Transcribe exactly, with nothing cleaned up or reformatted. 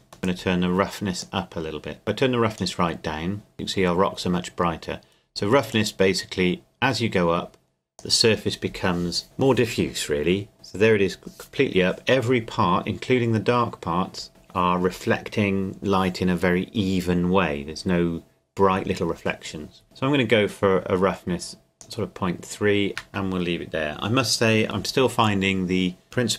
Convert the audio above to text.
I'm going to turn the roughness up a little bit. If I turn the roughness right down, you can see our rocks are much brighter. So roughness, basically, as you go up, the surface becomes more diffuse, really. So there it is, completely up. Every part, including the dark parts, are reflecting light in a very even way. There's no bright little reflections. So I'm going to go for a roughness sort of zero point three, and we'll leave it there. I must say I'm still finding the principle